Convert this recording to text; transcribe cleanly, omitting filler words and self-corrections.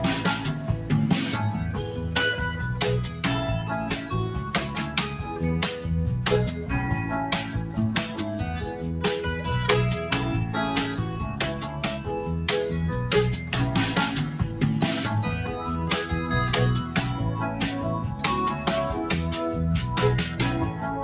(no speech)